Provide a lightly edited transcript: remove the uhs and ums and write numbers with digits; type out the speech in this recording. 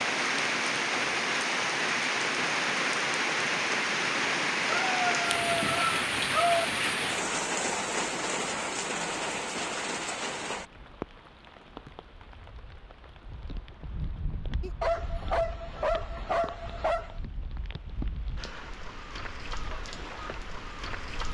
(no speech)